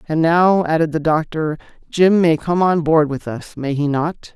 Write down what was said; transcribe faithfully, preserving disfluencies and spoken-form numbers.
And now, added the doctor, Jim may come on board with us, may he not?